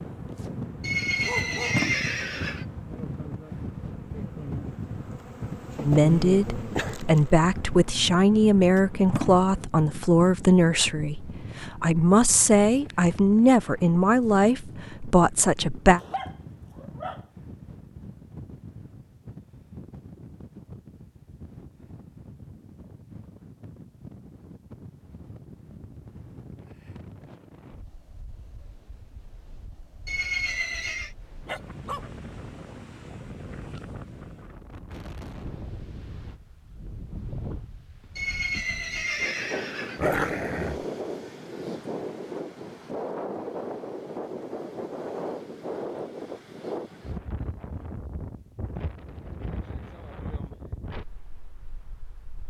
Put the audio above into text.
Mended and backed with shiny American cloth on the floor of the nursery. I must say, I've never in my life bought such a